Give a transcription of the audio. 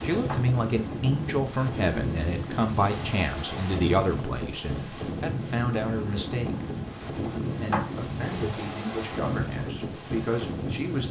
She looked to me like an angel from heaven that had come by chance into the other place and hadn't found out her mistake. And that would be English governess, because she was